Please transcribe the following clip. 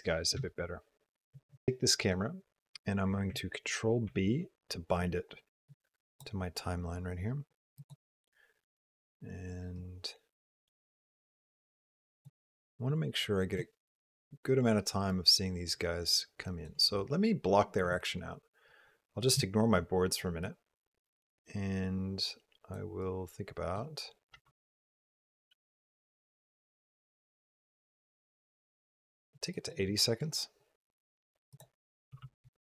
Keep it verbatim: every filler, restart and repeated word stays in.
guys a bit better. Take this camera and I'm going to control B to bind it to my timeline right here. And I want to make sure I get a good amount of time of seeing these guys come in. So let me block their action out. I'll just ignore my boards for a minute and I will think about take it to eighty seconds.